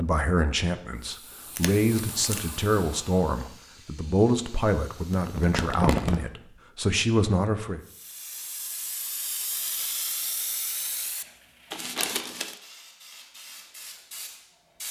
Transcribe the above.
by her enchantments, raised such a terrible storm that the boldest pilot would not venture out in it, so she was not afraid.